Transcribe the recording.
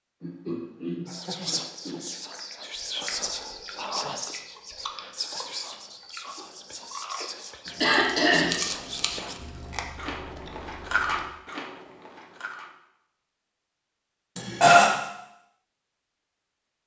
(no speech)